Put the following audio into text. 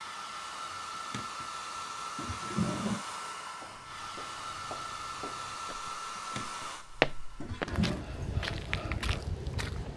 (no speech)